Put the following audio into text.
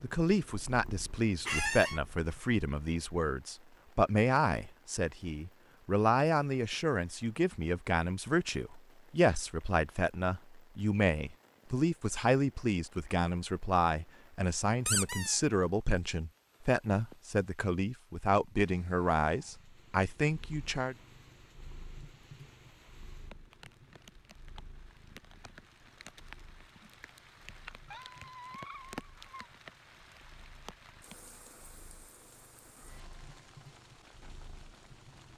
The Caliph was not displeased with Fetnah for the freedom of these words. "But may I," said he, "rely on the assurance you give me of Ghanim's virtue?" "Yes," replied Fetnah, "you may." Caliph was highly pleased with Ghanim's reply, and assigned him a considerable pension. "Fetnah," said the Caliph, without bidding her rise, "I think you charge..."